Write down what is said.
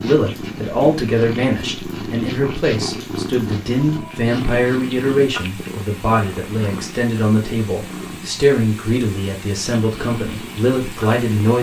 Lilith had altogether vanished, and in her place stood the dim vampire reiteration of the body that lay extended on the table, staring greedily at the assembled company. Lilith glided noiselessly